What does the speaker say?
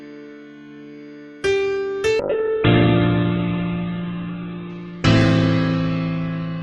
(no speech)